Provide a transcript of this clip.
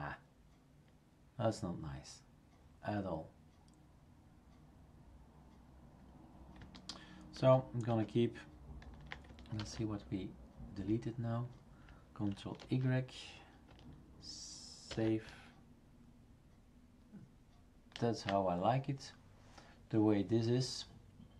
That's not nice at all. So I'm gonna keep, let's see what we deleted now. Control Y, save. That's how I like it, the way this is.